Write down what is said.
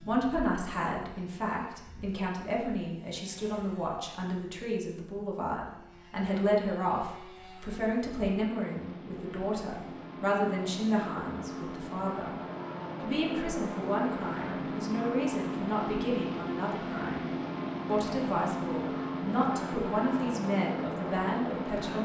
Montparnasse had, in fact, encountered Éponine as she stood on the watch under the trees of the boulevard, and had led her off, preferring to play Nemorin with the daughter rather than Schinderhannes with the father. To be in prison for one crime was no reason for not beginning on another crime. He thought it advisable not to put one of these men of the band of Pétronelle